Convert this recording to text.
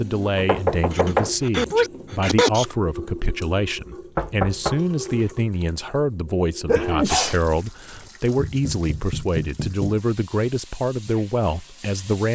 the delay and danger of a siege by the offer of a capitulation, and as soon as the Athenians heard the voice of the godless herald, they were easily persuaded to deliver the greatest part of their wealth as the